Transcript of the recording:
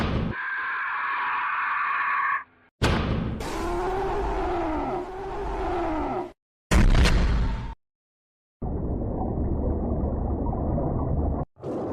(no speech)